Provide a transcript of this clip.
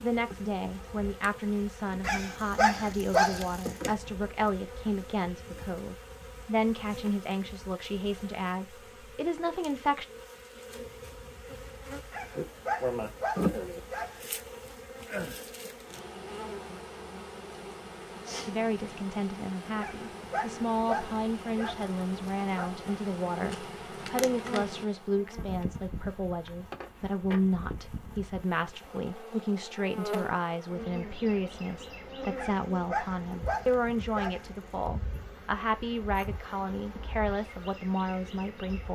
The next day, when the afternoon sun hung hot and heavy over the water, Estabrook Elliott came again to the cove. Then, catching his anxious look, she hastened to add, "It is nothing infectious." Where am I? Very discontented and unhappy, the small, pine-fringed headlands ran out into the water, cutting its lustrous blue expanse like purple wedges. "But I will not," he said masterfully, looking straight into her eyes with an imperiousness that sat well upon him. They were enjoying it to the full, a happy, ragged colony, careless of what the morrows might bring forth.